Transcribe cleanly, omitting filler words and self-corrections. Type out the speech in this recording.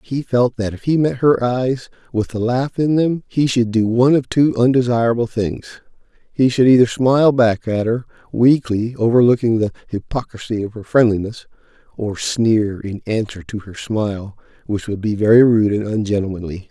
He felt that if he met her eyes with the laugh in them, he should do one of two undesirable things. He should either smile back at her, weakly overlooking the hypocrisy of her friendliness, or sneer in answer to her smile, which would be very rude and ungentlemanly.